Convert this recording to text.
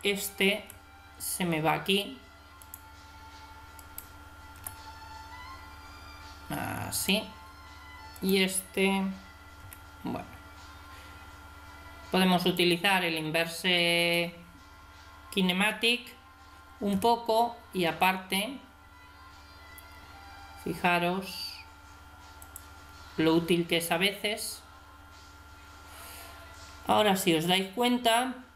este se me va aquí. Así. Y este... Bueno. Podemos utilizar el Inverse Kinematic un poco y aparte, fijaros lo útil que es a veces. Ahora, si os dais cuenta,